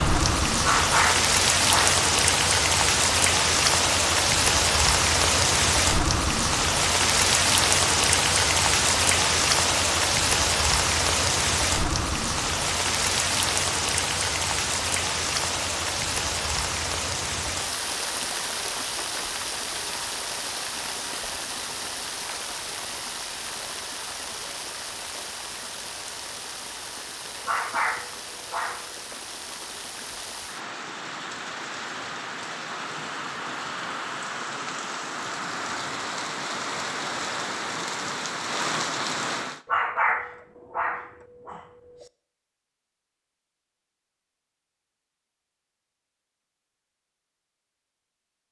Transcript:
(no speech)